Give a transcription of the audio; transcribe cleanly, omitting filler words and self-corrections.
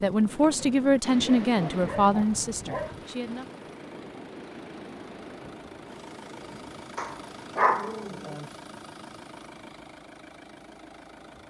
that when forced to give her attention again to her father and sister, she had nothing.